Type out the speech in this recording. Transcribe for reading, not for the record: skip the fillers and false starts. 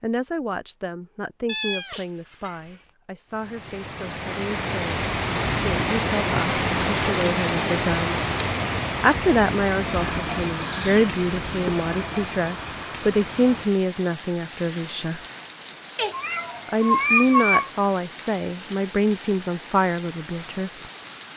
And as I watched them, not thinking of playing the spy, I saw her face grow suddenly cold, gave herself up, and pushed away her mother's arms. After that my aunts also came in, very beautifully and modestly dressed, but they seemed to me as nothing after Alicia. I mean not all I say. My brain seems on fire, little Beatrice.